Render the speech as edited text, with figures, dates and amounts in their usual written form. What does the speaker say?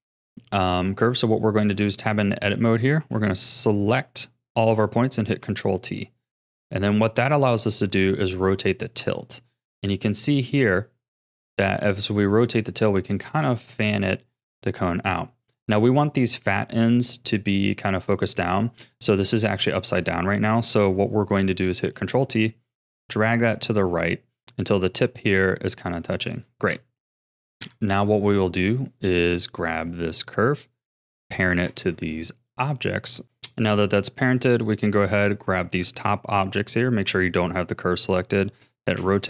curve. So what we're going to do is tab into edit mode here. We're going to select all of our points and hit Control-T. And then what that allows us to do is rotate the tilt. And you can see here that as we rotate the tilt, we can kind of fan it to cone out. Now we want these fat ends to be kind of focused down. So this is actually upside down right now. So what we're going to do is hit Control-T, drag that to the right until the tip here is kind of touching. Great. Now what we will do is grab this curve, parent it to these objects. And now that that's parented, we can go ahead, grab these top objects here, make sure you don't have the curve selected, hit rotate